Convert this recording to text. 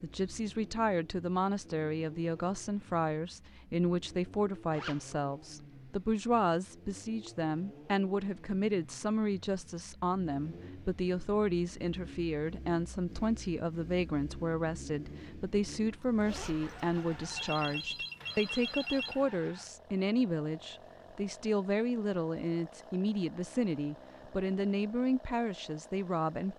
The gypsies retired to the monastery of the Augustin friars, in which they fortified themselves. The bourgeois besieged them and would have committed summary justice on them, but the authorities interfered, and some 20 of the vagrants were arrested, but they sued for mercy and were discharged. They take up their quarters in any village. They steal very little in its immediate vicinity, but in the neighboring parishes they rob and